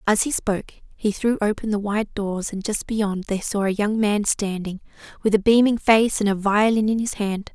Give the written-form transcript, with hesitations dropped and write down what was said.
As he spoke, he threw open the wide doors, and just beyond they saw a young man standing, with a beaming face and a violin in his hand.